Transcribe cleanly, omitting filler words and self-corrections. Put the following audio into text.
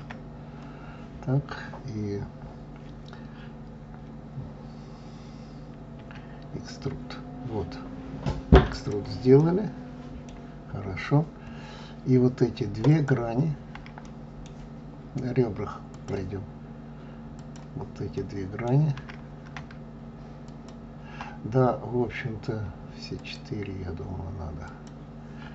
Так, и экструд. Вот, экструд сделали. Хорошо. И вот эти две грани на ребрах пройдем. Вот эти две грани. Да, в общем-то, все 4, я думаю, надо.